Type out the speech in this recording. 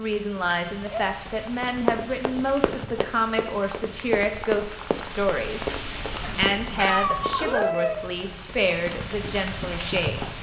The reason lies in the fact that men have written most of the comic or satiric ghost stories, and have chivalrously spared the gentler shades.